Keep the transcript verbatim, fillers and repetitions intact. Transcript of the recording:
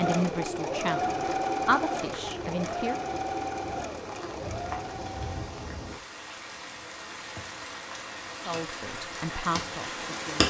and in the Bristol Channel. Other fish of inferior salted and passed off as well.